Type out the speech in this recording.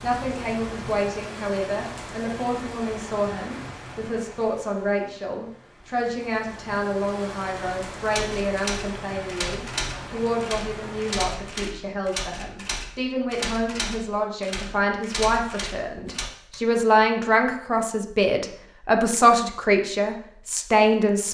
Nothing came of his waiting, however, and the porter woman saw him, with his thoughts on Rachel, trudging out of town along the high road, bravely and uncomplainingly, toward whatever new lot the future held for him. Stephen went home to his lodging to find his wife returned. She was lying drunk across his bed, a besotted creature, stained and